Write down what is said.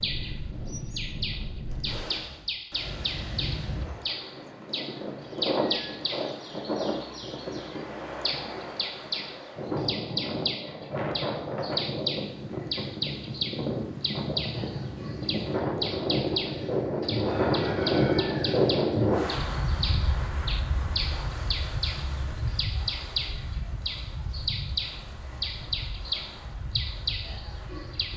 (no speech)